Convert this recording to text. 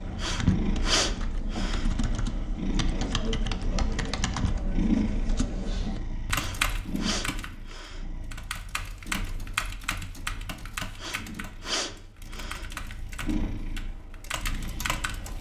(no speech)